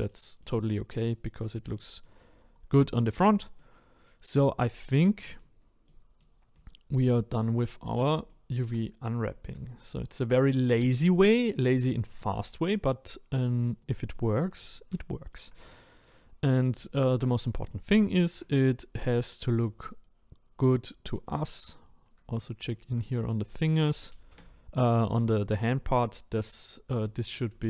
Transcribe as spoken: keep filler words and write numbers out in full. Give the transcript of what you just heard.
that's totally okay because it looks good on the front. So I think we are done with our U V unwrapping. So it's a very lazy way, lazy and fast way, but um, if it works, it works. And uh, the most important thing is it has to look good to us. Also check in here on the fingers, uh, on the, the hand part, this, uh, this should be